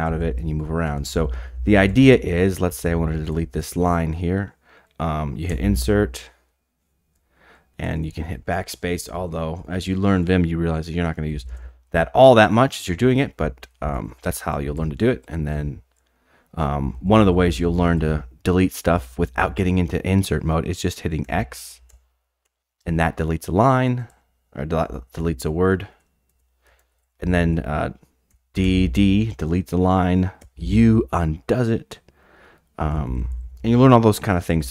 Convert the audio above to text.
out of it and you move around. So the idea is, let's say I wanted to delete this line here. You hit insert and you can hit backspace, although as you learn Vim you realize that you're not going to use that all that much as you're doing it, but that's how you'll learn to do it. And then one of the ways you'll learn to delete stuff without getting into insert mode is just hitting X, and that deletes a line or deletes a word. And then DD deletes a line, U undoes it. And you learn all those kind of things